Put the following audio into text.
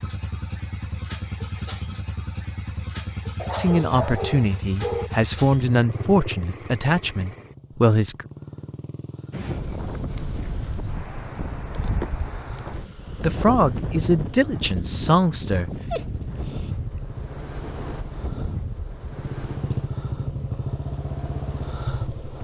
Missing an opportunity has formed an unfortunate attachment. Well, his... The frog is a diligent songster.